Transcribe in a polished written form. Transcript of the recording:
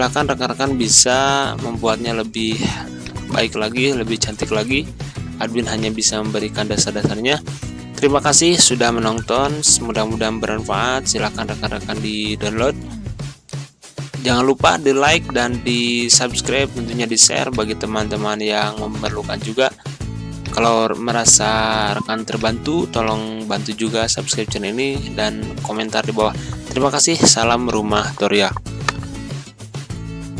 Silahkan rekan-rekan bisa membuatnya lebih baik lagi, lebih cantik lagi. Admin hanya bisa memberikan dasar-dasarnya. Terima kasih sudah menonton, mudah-mudahan bermanfaat. Silahkan rekan-rekan di download. Jangan lupa di like dan di subscribe, tentunya di share bagi teman-teman yang memerlukan juga. Kalau merasa rekan terbantu, tolong bantu juga subscribe channel ini dan komentar di bawah. Terima kasih, salam Rumah Toria.